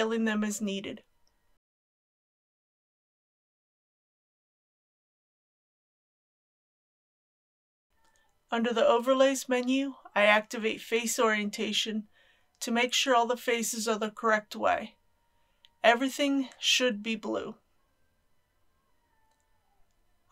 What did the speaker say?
filling them as needed. Under the Overlays menu, I activate Face Orientation to make sure all the faces are the correct way. Everything should be blue.